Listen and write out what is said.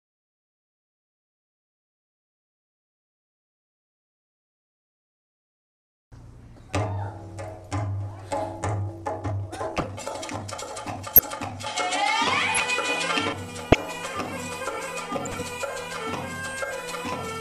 (no speech)